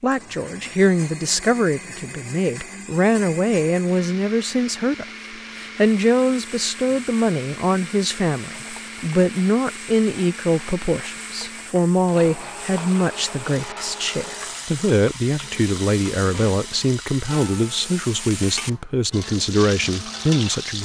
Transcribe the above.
Black George, hearing the discovery that had been made, ran away and was never since heard of, and Jones bestowed the money on his family, but not in equal proportions, for Molly had much the greatest share. To her, the attitude of Lady Arabella seemed compounded of social sweetness and personal consideration in such a